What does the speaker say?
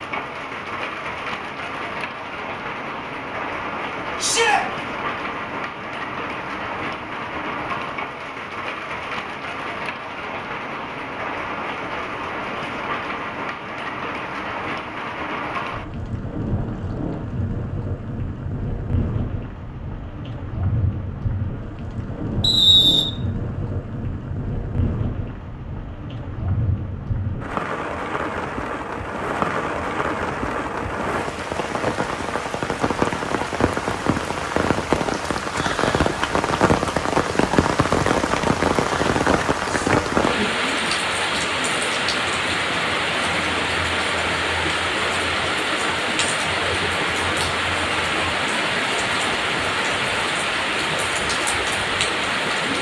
Shit!